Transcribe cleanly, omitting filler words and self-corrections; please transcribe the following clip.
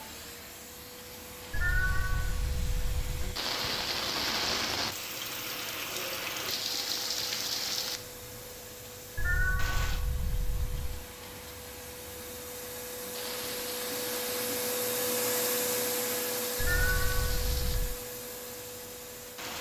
(no speech)